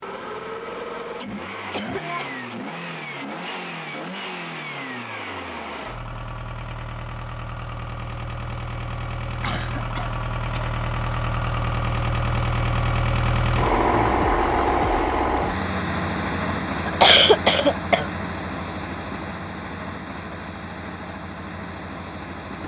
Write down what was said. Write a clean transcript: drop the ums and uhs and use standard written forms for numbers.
(no speech)